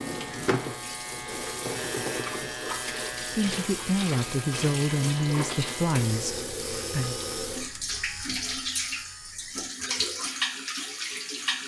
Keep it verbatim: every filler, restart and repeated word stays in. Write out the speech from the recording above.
Think of it there after his old enemies, the flies. And